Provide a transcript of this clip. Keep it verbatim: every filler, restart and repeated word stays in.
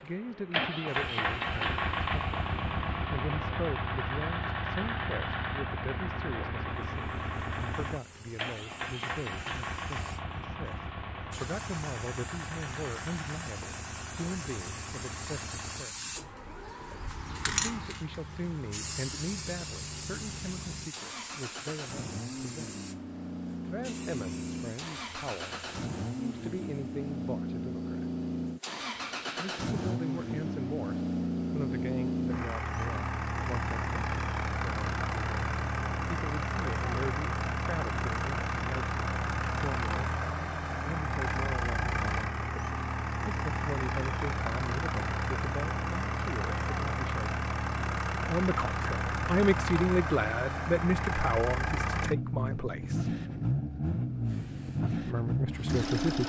Gary took me to the other end of the car unexpectedly, and when he spoke was lounged so impressed with the deadly seriousness of the scene that he forgot to be amazed at his very unexpected success, forgot to marvel that these men were undeniably human beings of excessive courage. It seems that we shall soon need, and need badly, certain chemical secrets which they alone possess. Van Emmon's friend, Powell, seems to be anything but a Democrat. I was in the building where Anson Morse, one of the gang that robbed Glenn, once entered, when I was there. People would see it and there would be a crowd of them like storming it, all because more or less of them except when he's on the same time near the bank with a bag on his shoulder that could not be shaken. On the contrary, I am exceedingly glad that Mister Powell is to take my place, murmured Mister Smith as if he